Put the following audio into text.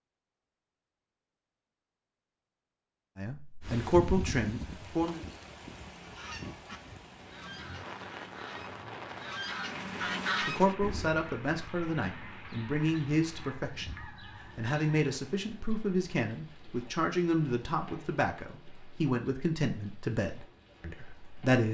and Corporal Trim formed. The corporal sat up the best part of the night in bringing his to perfection, and having made a sufficient proof of his cannon, with charging them to the top with tobacco, he went with contentment to bed. That is,